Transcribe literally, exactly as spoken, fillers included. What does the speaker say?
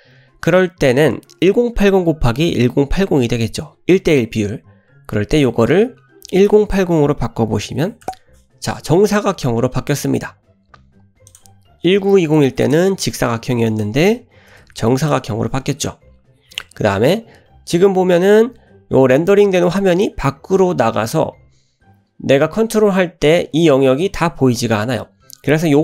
그럴 때는 천팔십 곱하기 천팔십이 되겠죠. 일 대 일 비율. 그럴 때 요거를 천팔십으로 바꿔보시면 자, 정사각형으로 바뀌었습니다. 천구백이십일 때는 직사각형이었는데 정사각형으로 바뀌었죠. 그 다음에 지금 보면은 요 렌더링 되는 화면이 밖으로 나가서 내가 컨트롤 할 때 이 영역이 다 보이지가 않아요. 그래서 요